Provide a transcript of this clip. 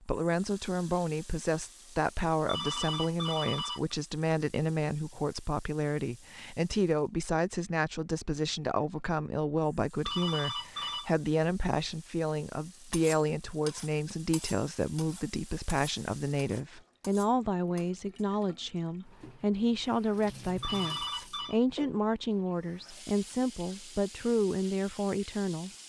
But Lorenzo Tornabuoni possessed that power of dissembling annoyance which is demanded in a man who courts popularity, and Tito, besides his natural disposition to overcome ill will by good humor, had the unimpassioned feeling of the alien towards names and details that move the deepest passion of the native. In all thy ways acknowledge him, and he shall direct thy paths. Ancient marching orders, and simple, but true and therefore eternal,